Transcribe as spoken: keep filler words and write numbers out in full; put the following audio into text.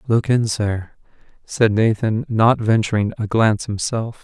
"Look in, sir," said Nathan, not venturing a glance himself.